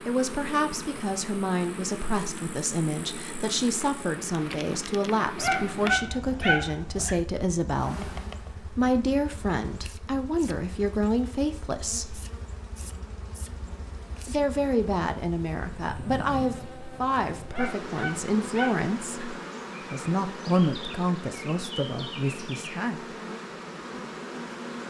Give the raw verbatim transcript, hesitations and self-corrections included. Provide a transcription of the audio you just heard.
It was perhaps because her mind was oppressed with this image that she suffered some days to elapse before she took occasion to say to Isabel, "My dear friend, I wonder if you're growing faithless. They're very bad in America, but I've five perfect ones in Florence." Has not honored Countess Rostova with his hand.